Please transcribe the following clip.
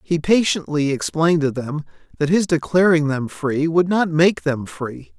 He patiently explained to them that his declaring them free would not make them free.